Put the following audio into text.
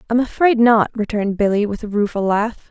"I'm afraid not," returned Billy with a rueful laugh.